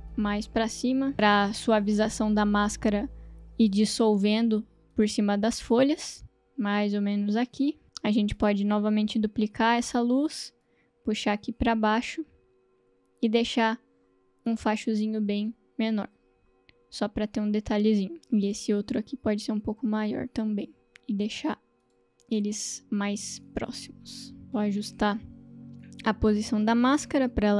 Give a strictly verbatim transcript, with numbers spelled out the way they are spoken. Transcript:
mais para cima, para suavização da máscara e dissolvendo por cima das folhas, mais ou menos aqui. A gente pode novamente duplicar essa luz, puxar aqui para baixo e deixar um fachozinho bem menor, só para ter um detalhezinho. E esse outro aqui pode ser um pouco maior também e deixar eles mais próximos. Vou ajustar a posição da máscara para ela